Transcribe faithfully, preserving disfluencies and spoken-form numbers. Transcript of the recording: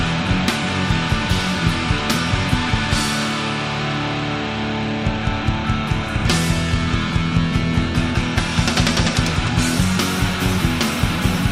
(no speech)